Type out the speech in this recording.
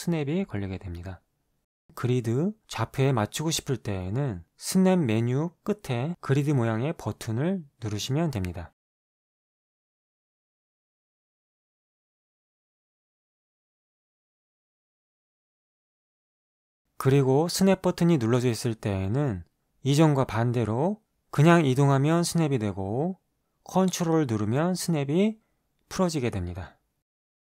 스냅이 걸리게 됩니다. 그리드 좌표에 맞추고 싶을 때에는 스냅 메뉴 끝에 그리드 모양의 버튼을 누르시면 됩니다. 그리고 스냅 버튼이 눌러져 있을 때에는 이전과 반대로 그냥 이동하면 스냅이 되고 컨트롤 누르면 스냅이 풀어지게 됩니다.